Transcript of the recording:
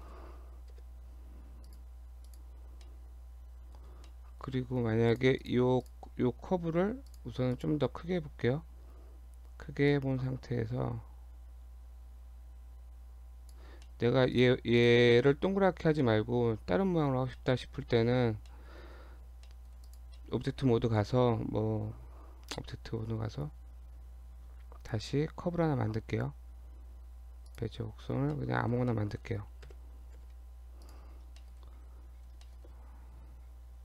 그리고 만약에 요 커브를 우선은 좀 더 크게 해볼게요. 크게 해본 상태에서 내가 얘를 동그랗게 하지 말고 다른 모양으로 하고 싶다 싶을 때는 오브젝트 모드 가서 다시 커브를 하나 만들게요. 배치 곡선을 그냥 아무거나 만들게요.